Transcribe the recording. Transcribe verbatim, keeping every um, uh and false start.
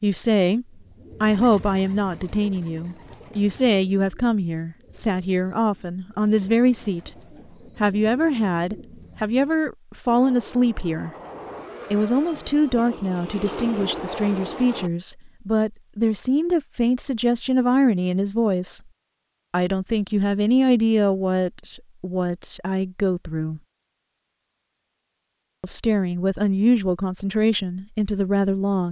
You say, I hope I am not detaining you. You say you have come here, sat here often, on this very seat. Have you ever had, have you ever fallen asleep here?" It was almost too dark now to distinguish the stranger's features, but there seemed a faint suggestion of irony in his voice. "I don't think you have any idea what, what I go through." Staring with unusual concentration into the rather long